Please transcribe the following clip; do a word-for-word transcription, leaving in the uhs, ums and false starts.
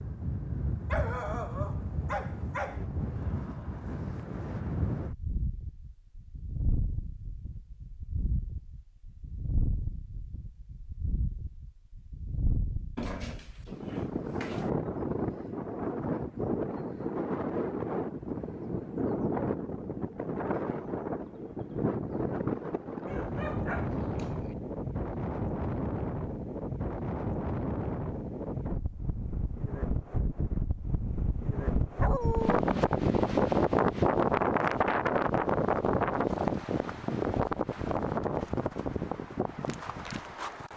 (no speech)